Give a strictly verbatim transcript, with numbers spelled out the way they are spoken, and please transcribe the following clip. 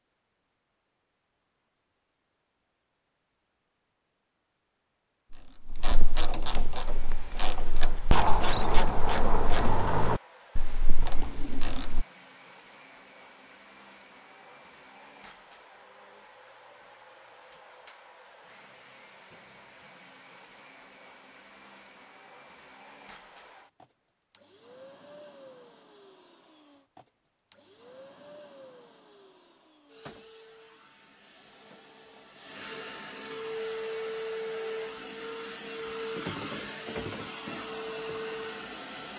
(no speech)